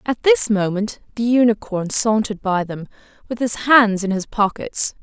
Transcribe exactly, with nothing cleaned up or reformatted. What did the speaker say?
At this moment the unicorn sauntered by them, with his hands in his pockets.